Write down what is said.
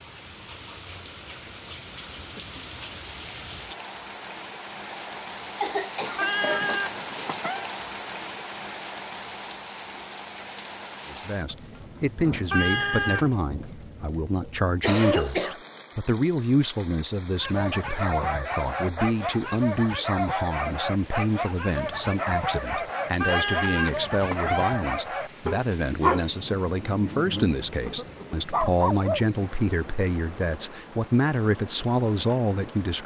Best. It pinches me, but never mind. I will not charge you interest. But the real usefulness of this magic power, I thought, would be to undo some harm, some painful event, some accident. And as to being expelled with violence, that event would necessarily come first in this case. Mr. Paul, my gentle Peter, pay your debts. What matter if it swallows all that you describe?